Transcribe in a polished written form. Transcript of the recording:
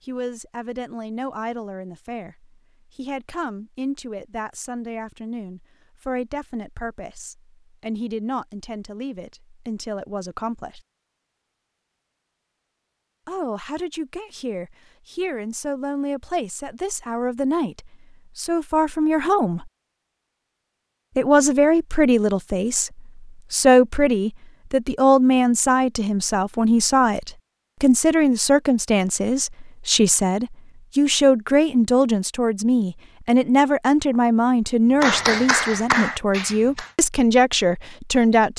He was evidently no idler in the fair. He had come into it that Sunday afternoon for a definite purpose, and he did not intend to leave it until it was accomplished. "Oh, how did you get here in so lonely a place at this hour of the night, so far from your home?" It was a very pretty little face, so pretty that the old man sighed to himself when he saw it. "Considering the circumstances," she said, "you showed great indulgence towards me, and it never entered my mind to nourish the least resentment towards you." This conjecture turned out